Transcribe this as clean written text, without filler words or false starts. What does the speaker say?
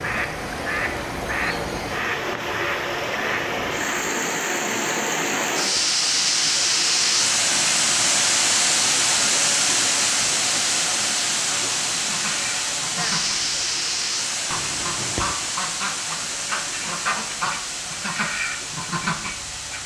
(no speech)